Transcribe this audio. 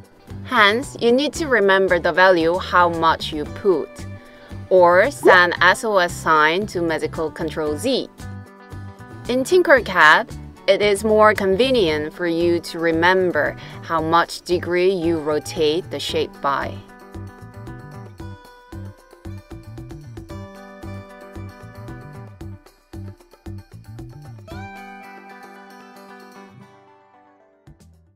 Hence, you need to remember the value how much you put, or send SOS sign to Magical Control Z. In Tinkercad, it is more convenient for you to remember how much degree you rotate the shape by.